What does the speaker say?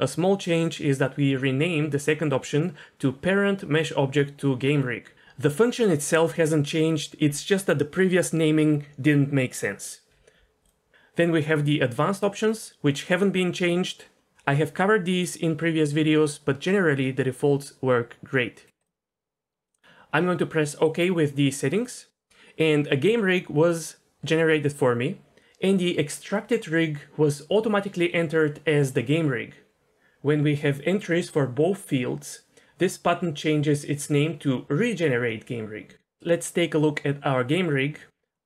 A small change is that we renamed the second option to parent mesh object to GameRig. The function itself hasn't changed, it's just that the previous naming didn't make sense. Then we have the advanced options, which haven't been changed. I have covered these in previous videos, but generally the defaults work great. I'm going to press OK with these settings, and a GameRig was generated for me, and the extracted rig was automatically entered as the GameRig. When we have entries for both fields, this button changes its name to Regenerate GameRig. Let's take a look at our GameRig.